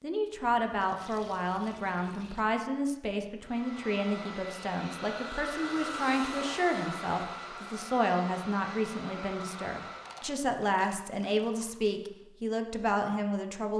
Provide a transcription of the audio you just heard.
Then you trot about for a while on the ground comprised in the space between the tree and the heap of stones, like a person who is trying to assure himself that the soil has not recently been disturbed. Just at last, and able to speak, he looked about him with a troubled